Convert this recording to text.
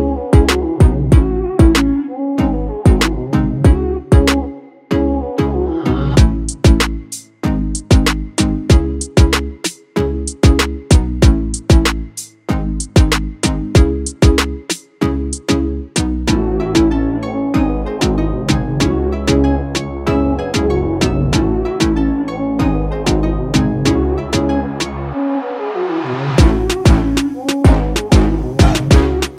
(no speech)